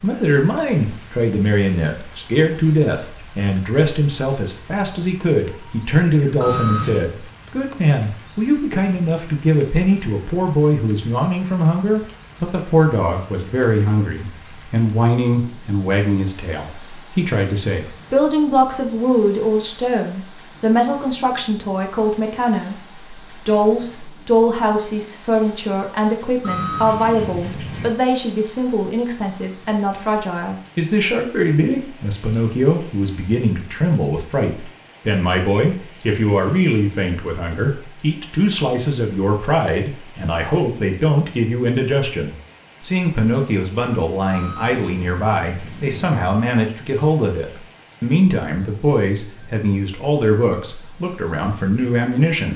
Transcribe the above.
"Mother of mine!" cried the Marionette, scared to death, and dressed himself as fast as he could. He turned to the Dolphin and said, "Good man, will you be kind enough to give a penny to a poor boy who is yawning from hunger?" But the poor dog was very hungry, and whining and wagging his tail, he tried to say, "Building blocks of wood or stone, the metal construction toy called Meccano. Dolls, doll houses, furniture, and equipment are valuable, but they should be simple, inexpensive, and not fragile." "Is this shark very big?" asked Pinocchio, who was beginning to tremble with fright. "Then, my boy, if you are really faint with hunger, eat 2 slices of your pride, and I hope they don't give you indigestion." Seeing Pinocchio's bundle lying idly nearby, they somehow managed to get hold of it. Meantime, the boys, having used all their books, looked around for new ammunition.